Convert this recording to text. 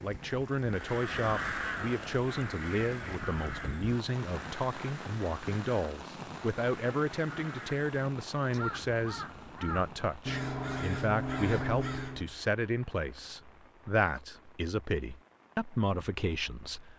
Like children in a toy shop, we have chosen to live with the most amusing of talking and walking dolls, without ever attempting to tear down the sign which says, "Do not touch." In fact, we have helped to set it in place. That is a pity. Modifications